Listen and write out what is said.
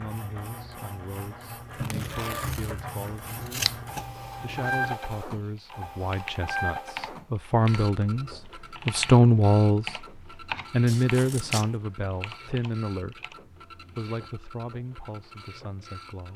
on the hills, on the roads, in acres, fields, forestry. The shadows of poplars, of wide chestnuts, of farm buildings, of stone walls, and in midair the sound of a bell, thin and alert, was like the throbbing pulse of the sunset glow.